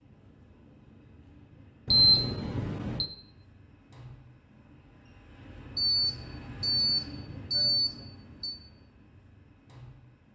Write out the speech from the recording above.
(no speech)